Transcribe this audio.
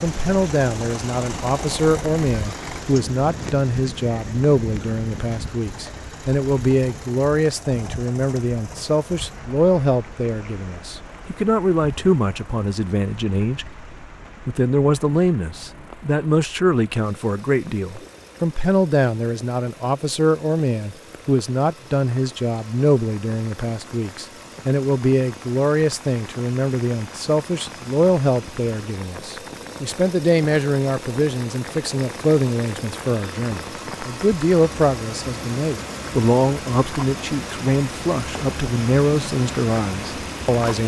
From Pennell down, there is not an officer or man who has not done his job nobly during the past weeks, and it will be a glorious thing to remember the unselfish, loyal help they are giving us. He could not rely too much upon his advantage in age. But then there was the lameness. That must surely count for a great deal. From Pennell down, there is not an officer or man who has not done his job nobly during the past weeks, and it will be a glorious thing to remember the unselfish, loyal help they are giving us. We spent the day measuring our provisions and fixing up clothing arrangements for our journey. A good deal of progress has been made. The long, obstinate cheeks ran flush up to the narrow, sinister eyes. Realizing